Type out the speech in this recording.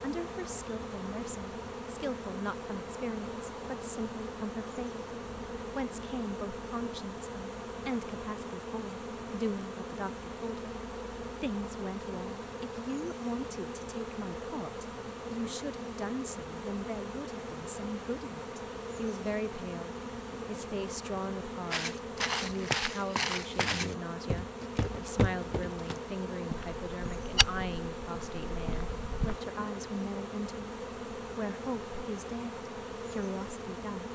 Under for skilful nursing, skilful not from experience, but simply from her faith, whence came both conscience of, and capacity for, doing what the doctor told her. Things went well. If you wanted to take my part, you should have done so when there would have been some good in it. He was very pale, his face drawn with horror, and he was powerfully shaken with nausea. He smiled grimly, fingering the hypodermic and eyeing the prostrate man. But her eyes were merry into it. Where hope is dead, curiosity dies.